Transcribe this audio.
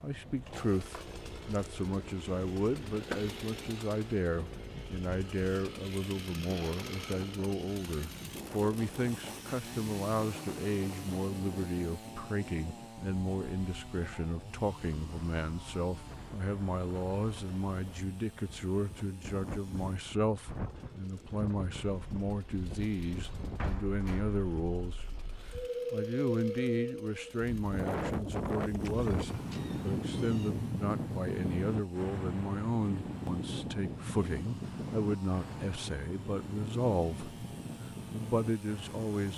I speak truth, not so much as I would, but as much as I dare, and I dare a little the more as I grow older. For methinks custom allows to age more liberty of prating, and more indiscretion of talking of a man's self. I have my laws and my judicature to judge of myself, and apply myself more to these than to any other rules. I do, indeed, restrain my actions according to others, but extend them not by any other rule than my own. Once take footing, I would not essay, but resolve. But it is always